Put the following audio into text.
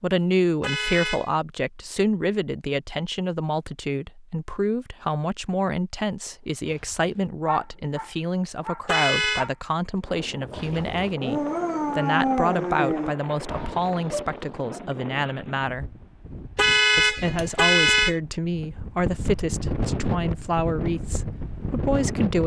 What a new and fearful object soon riveted the attention of the multitude and proved how much more intense is the excitement wrought in the feelings of a crowd by the contemplation of human agony than that brought about by the most appalling spectacles of inanimate matter. It has always appeared to me, are the fittest to twine flower wreaths. But boys could do